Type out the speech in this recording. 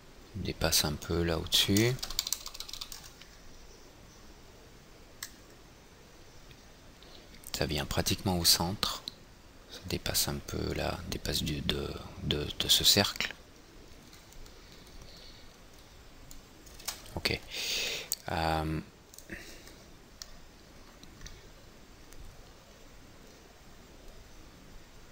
Il dépasse un peu là au-dessus. Ça vient pratiquement au centre. Ça dépasse un peu là, dépasse de ce cercle. Ok.